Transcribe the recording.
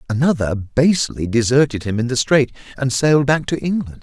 Another basely deserted him in the strait and sailed back to England.